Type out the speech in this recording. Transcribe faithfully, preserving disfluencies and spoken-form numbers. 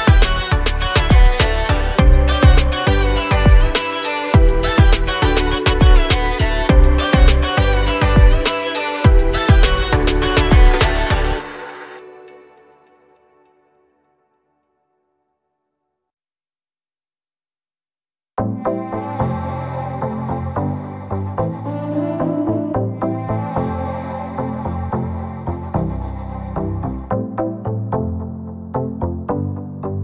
(no speech)